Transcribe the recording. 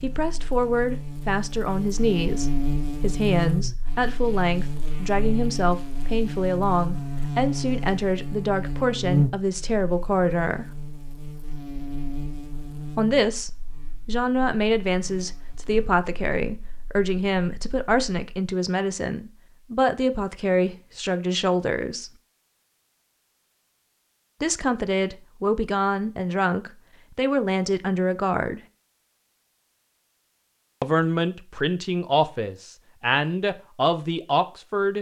He pressed forward, faster on his knees, his hands, at full length, dragging himself painfully along, and soon entered the dark portion of this terrible corridor. On this, Jeanne made advances to the apothecary, urging him to put arsenic into his medicine, but the apothecary shrugged his shoulders. Discomfited, woebegone, and drunk, they were landed under a guard. Government Printing Office and of the Oxford